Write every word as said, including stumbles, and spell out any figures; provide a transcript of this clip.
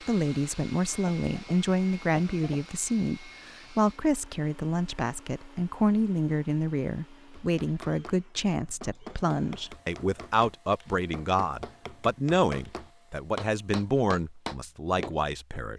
The ladies went more slowly, enjoying the grand beauty of the scene, while Chris carried the lunch basket and Corny lingered in the rear, waiting for a good chance to plunge. Without upbraiding God, but knowing that what has been born must likewise perish.